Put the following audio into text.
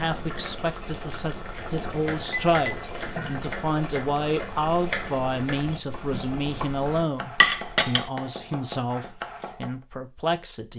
have expected to set it all straight and to find a way out by means of resignation alone, he asked himself in perplexity.